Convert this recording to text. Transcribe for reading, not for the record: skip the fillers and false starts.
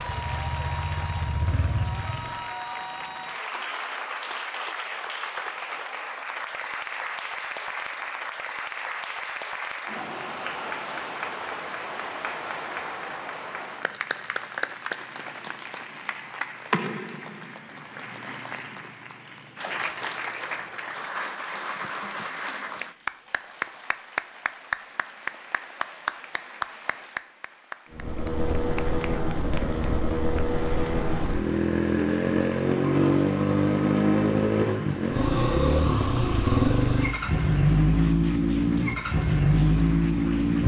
(no speech)